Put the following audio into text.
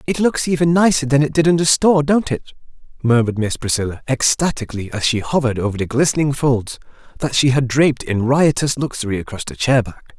It looks even nicer than it did in the store, don't it?" murmured Miss Priscilla ecstatically as she hovered over the glistening folds that she had draped in riotous luxury across the chairback.